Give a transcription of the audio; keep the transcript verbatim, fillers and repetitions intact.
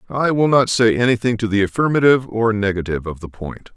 I will not say anything to the affirmative or negative of the point.